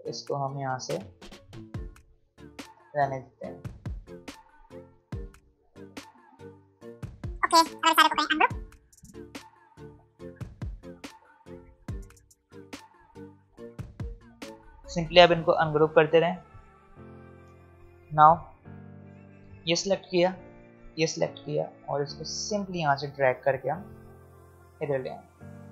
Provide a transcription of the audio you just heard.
इसको हम यहाँ से रहने देते हैं। सिंपली अब इनको अनग्रुप करते रहें। नाउ ये सिलेक्ट किया, ये सिलेक्ट किया और इसको सिंपली यहाँ से ड्रैग करके हम इधर ले आए।